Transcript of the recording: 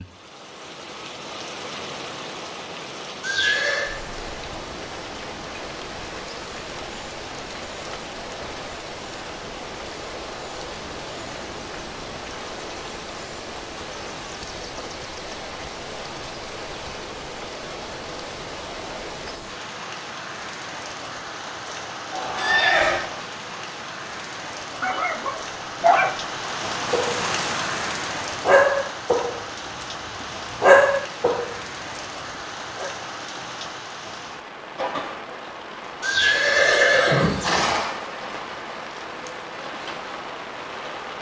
(no speech)